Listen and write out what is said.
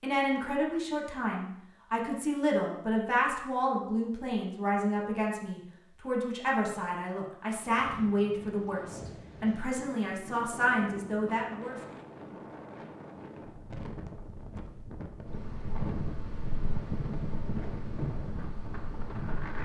In an incredibly short time, I could see little but a vast wall of blue plains rising up against me, towards whichever side I looked. I sat and waited for the worst, and presently I saw signs as though that worst.